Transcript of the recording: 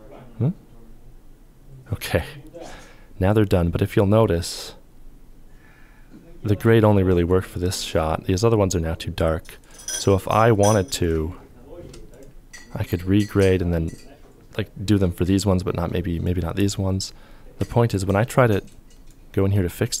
Okay, now they're done, but if you'll notice, the grade only really worked for this shot. These other ones are now too dark. So if I wanted to, I could regrade and then like do them for these ones, but not maybe not these ones. The point is, when I try to go in here to fix